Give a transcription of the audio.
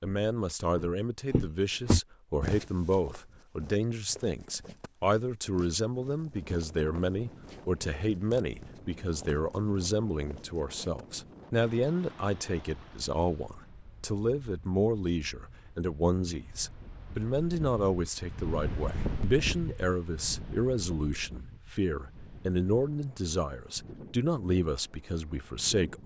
A man must either imitate the vicious, or hate them both, or dangerous things; either to resemble them because they are many, or to hate many because they are unresembling to ourselves. Now the end, I take it, is all one: to live at more leisure and at one's ease. But men do not always take the right way. Ambition, avarice, irresolution, fear, and inordinate desires do not leave us because we forsake